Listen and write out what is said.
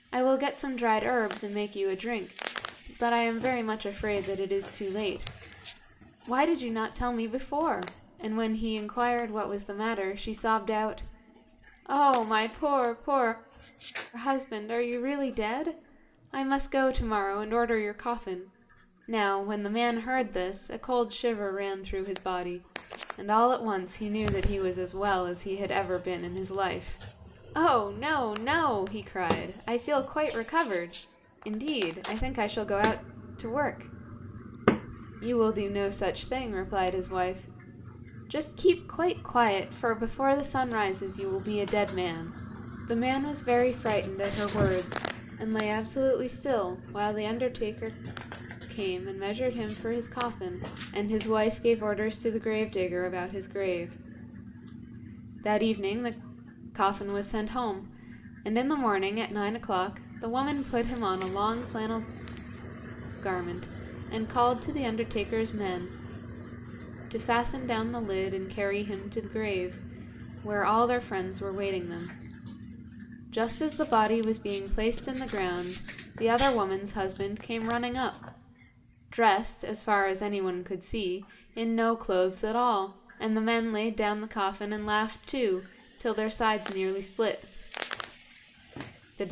I will get some dried herbs and make you a drink, but I am very much afraid that it is too late. Why did you not tell me before?" And when he inquired what was the matter, she sobbed out, "Oh, my poor, poor husband, are you really dead? I must go tomorrow and order your coffin." Now, when the man heard this, a cold shiver ran through his body, and all at once he knew that he was as well as he had ever been in his life. "Oh, no, no," he cried. "I feel quite recovered. Indeed, I think I shall go out to work." "You will do no such thing," replied his wife. "Just keep quite quiet, for before the sun rises you will be a dead man." The man was very frightened at her words, and lay absolutely still, while the undertaker came and measured him for his coffin, and his wife gave orders to the gravedigger about his grave. That evening the coffin was sent home, and in the morning at 9 o'clock the woman put him on a long flannel garment, and called to the undertaker's men to fasten down the lid and carry him to the grave, where all their friends were waiting them. Just as the body was being placed in the ground, the other woman's husband came running up, dressed, as far as anyone could see, in no clothes at all, and the men laid down the coffin and laughed too, till their sides nearly split.